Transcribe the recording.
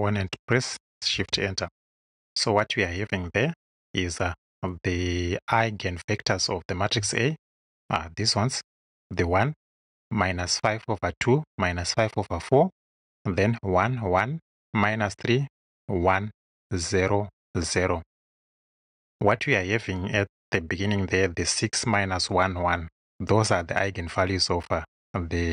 1 and press Shift Enter. So what we are having there is the eigenvectors of the matrix A. These ones, the 1, minus 5 over 2, minus 5 over 4, then 1, 1, minus 3, 1, 0, 0. What we are having at the beginning there, the 6 minus 1, 1, those are the eigenvalues of the